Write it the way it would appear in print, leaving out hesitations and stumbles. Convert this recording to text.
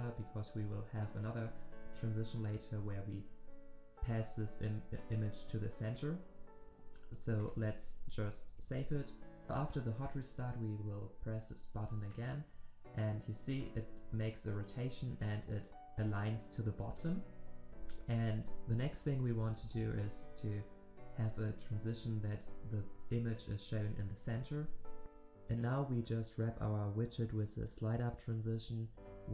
because we will have another transition later where we pass this image to the center. So let's just save it. After the hot restart, we will press this button again, and you see it makes a rotation and it aligns to the bottom. And the next thing we want to do is to have a transition that the image is shown in the center. And now we just wrap our widget with a slide up transition